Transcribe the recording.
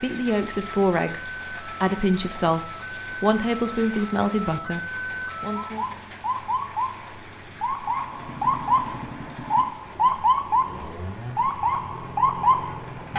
Beat the yolks of 4 eggs, add a pinch of salt, 1 tablespoonful of melted butter, 1 small...